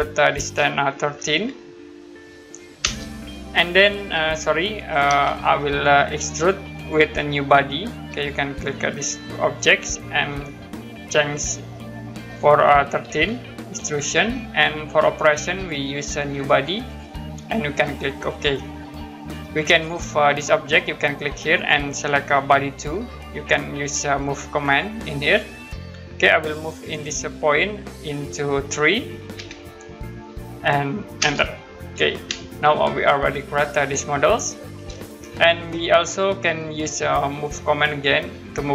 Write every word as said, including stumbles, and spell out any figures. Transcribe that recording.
uh, this time uh, thirteen, and then uh, sorry uh, I will uh, extrude with a new body. Okay, you can click at these objects and change for uh, thirteen extrusion, and for operation we use a new body, and you can click OK. We can move uh, this object. You can click here and select uh, body two. You can use uh, move command in here. Okay, I will move in this uh, point into three and enter. Okay, now uh, we already create uh, these models, and we also can use uh, move command again to move